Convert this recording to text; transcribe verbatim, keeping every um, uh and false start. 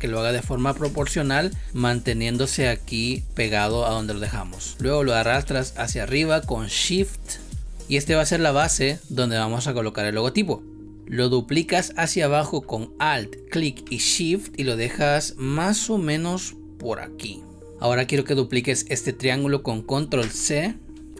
que lo haga de forma proporcional, manteniéndose aquí pegado a donde lo dejamos. Luego lo arrastras hacia arriba con Shift y este va a ser la base donde vamos a colocar el logotipo. Lo duplicas hacia abajo con Alt, Clic y Shift y lo dejas más o menos por aquí. Ahora quiero que dupliques este triángulo con Control C